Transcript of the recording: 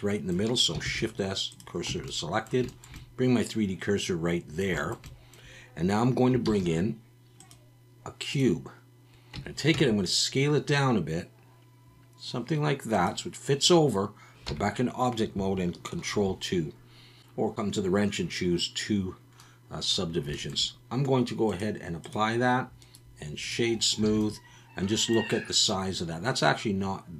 right in the middle, so Shift-S, cursor is selected. Bring my 3D cursor right there. And now I'm going to bring in a cube. And take it, I'm going to scale it down a bit. Something like that, so it fits over. Go back into object mode and Control 2. Or come to the wrench and choose 2 subdivisions. I'm going to go ahead and apply that and shade smooth and just look at the size of that. That's actually not